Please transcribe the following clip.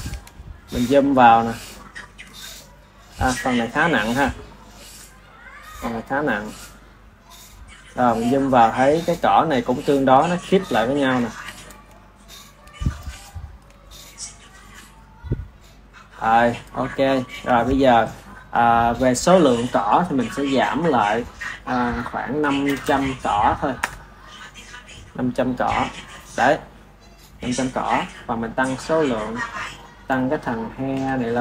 Mình dâm vào nè. Phần này khá nặng ha. Phần này khá nặng. Rồi mình zoom vào thấy cái cỏ này cũng tương đối nó khít lại với nhau nè. Rồi ok. Rồi bây giờ về số lượng cỏ thì mình sẽ giảm lại khoảng 500 cỏ thôi. 500 cỏ. Đấy. 500 cỏ. Và mình tăng số lượng, tăng cái thằng he này lên.